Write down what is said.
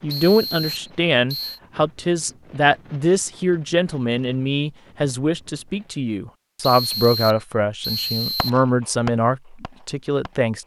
You don't understand how 'tis that this here gentleman and me has wished to speak to you." Sobs broke out afresh, and she murmured some inarticulate thanks